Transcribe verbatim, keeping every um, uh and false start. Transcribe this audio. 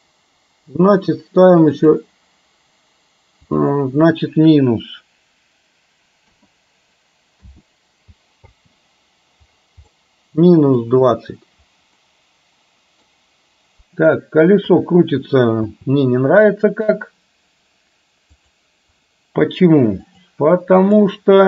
Значит, ставим еще, значит, минус. Минус двадцать. Так, колесо крутится, мне не нравится как. Почему? Потому что